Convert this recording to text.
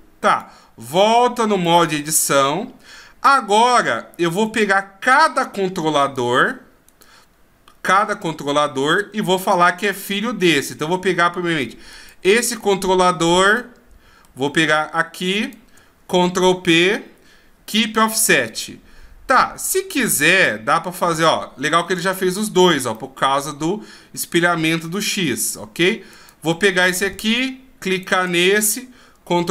Tá, volta no modo edição. Agora, eu vou pegar cada controlador e vou falar que é filho desse. Então, eu vou pegar, primeiramente, esse controlador, vou pegar aqui, Ctrl P, Keep Offset. Tá, se quiser, dá para fazer, ó, legal que ele já fez os dois, ó, por causa do espelhamento do X, ok? Vou pegar esse aqui, clicar nesse, Ctrl